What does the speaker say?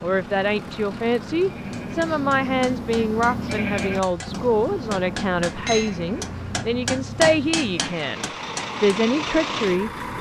or if that ain't to your fancy, some of my hands being rough and having old scores on account of hazing, then you can stay here, you can. If there's any treachery,